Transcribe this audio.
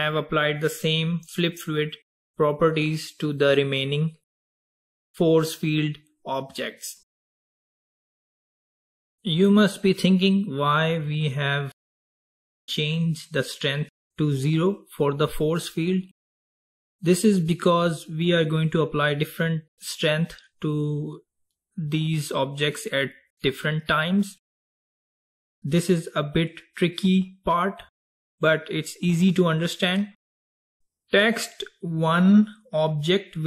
I have applied the same flip fluid properties to the remaining force field objects. You must be thinking why we have changed the strength to 0 for the force field. This is because we are going to apply different strength to these objects at different times. This is a bit tricky part, but it's easy to understand. Text one object